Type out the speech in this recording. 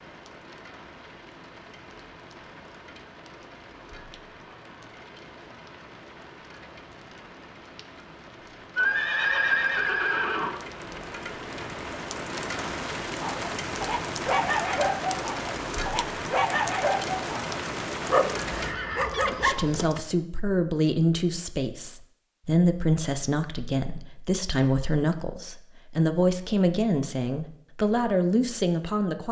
Himself superbly into space. Then the princess knocked again, this time with her knuckles, and the voice came again, saying, "The ladder loosing upon the